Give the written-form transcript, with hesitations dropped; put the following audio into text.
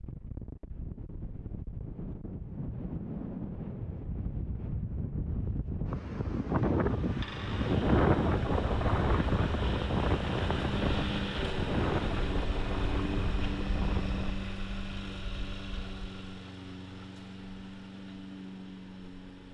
(no speech)